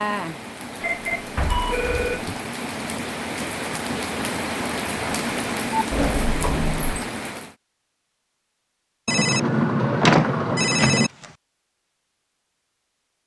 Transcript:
(no speech)